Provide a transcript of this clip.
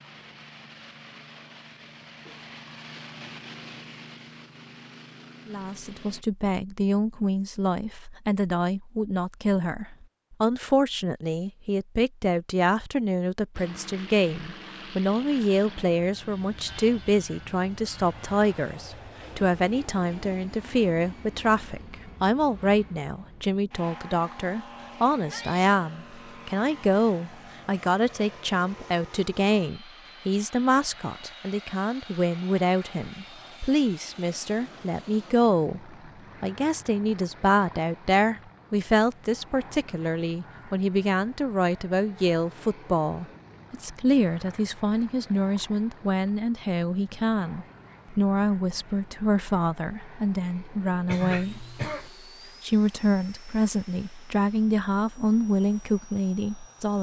Last it was to beg the young queen's life, and that I would not kill her. Unfortunately, he had picked out the afternoon of the Princeton game, when all the Yale players were much too busy trying to stop Tigers to have any time to interfere with traffic. "I'm all right now," Jimmy told the doctor. "Honest, I am. Can I go? I gotta take Champ out to the game. He's the mascot, and they can't win without him. Please, mister, let me go. I guess they need us bad out there." We felt this particularly when he began to write about Yale football. It's clear that he's finding his nourishment when and how he can, Nora whispered to her father, and then ran away. She returned presently, dragging the half-unwilling cook lady.